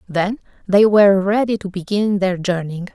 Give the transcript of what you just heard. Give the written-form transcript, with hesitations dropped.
Then they were ready to begin their journey.